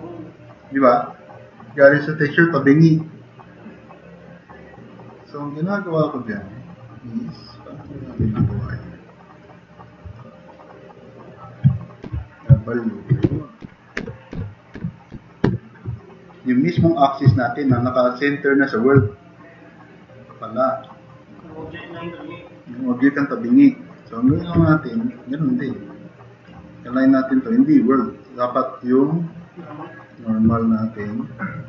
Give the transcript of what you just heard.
Di ba? Galing sa texture tabingi. So, ang ginagawa ko dyan is, paano ko natin ginagawa yun? Yung mismong axis natin na naka-center na sa world. Pala. Yung object ang tabingi. So, ang gawin natin, ganun din. Kalain natin to, hindi world. Dapat yung normal natin.